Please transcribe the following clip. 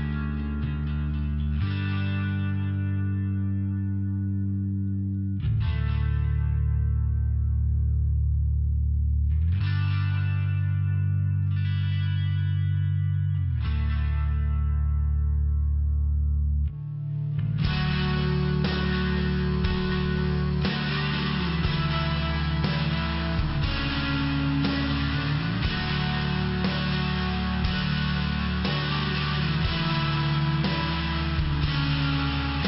(no speech)